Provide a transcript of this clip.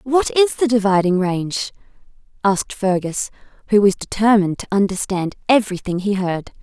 "What is the dividing range?" asked Fergus, who was determined to understand everything he heard.